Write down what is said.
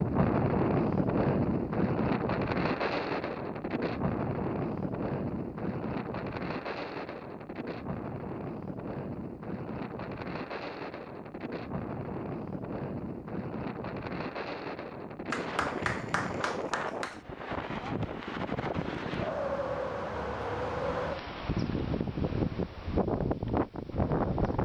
(no speech)